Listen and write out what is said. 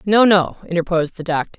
No, interposed the doctor.